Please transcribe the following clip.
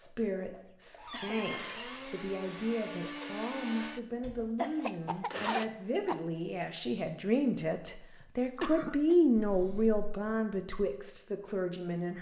Spirit sank with the idea that all must have been a delusion, and that vividly as she had dreamed it, there could be no real bond betwixt the clergyman and